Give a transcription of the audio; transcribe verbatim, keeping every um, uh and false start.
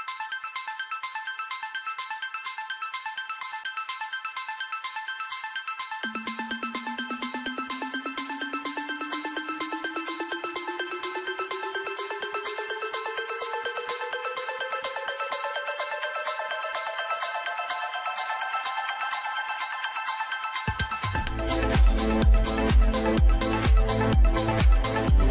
(no speech)